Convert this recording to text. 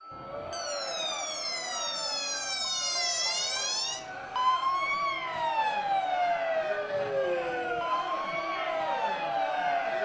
(no speech)